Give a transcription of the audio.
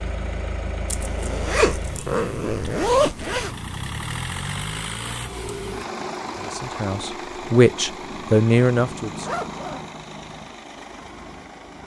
House, which, though near enough to